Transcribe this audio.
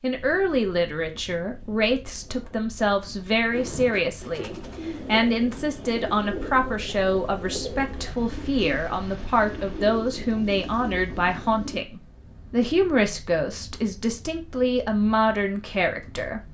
In early literature, wraiths took themselves very seriously, and insisted on a proper show of respectful fear on the part of those whom they honored by haunting. The humorous ghost is distinctly a modern character.